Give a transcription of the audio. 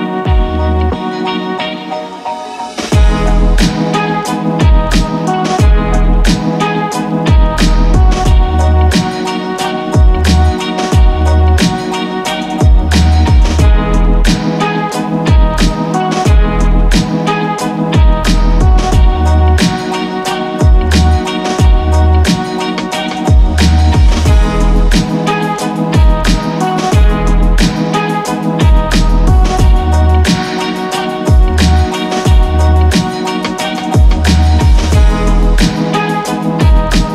(no speech)